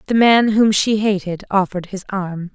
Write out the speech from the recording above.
The man whom she hated offered his arm.